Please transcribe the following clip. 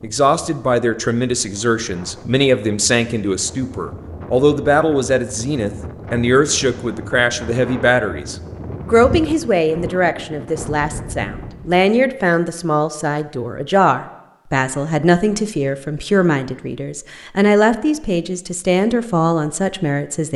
Exhausted by their tremendous exertions, many of them sank into a stupor, although the battle was at its zenith, and the earth shook with the crash of the heavy batteries. Groping his way in the direction of this last sound, Lanyard found the small side door ajar. Basil had nothing to fear from pure-minded readers, and I left these pages to stand or fall on such merits as